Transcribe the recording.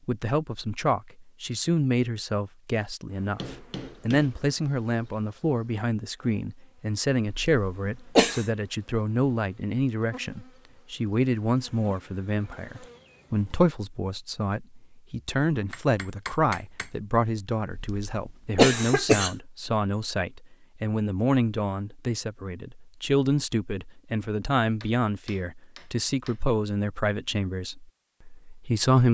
With the help of some chalk she soon made herself ghastly enough, and then placing her lamp on the floor behind the screen, and setting a chair over it so that it should throw no light in any direction, she waited once more for the vampire. When Teufelsbürst saw it, he turned and fled with a cry that brought his daughter to his help. They heard no sound, saw no sight, and when the morning dawned they separated, chilled and stupid, and for the time beyond fear, to seek repose in their private chambers. He saw him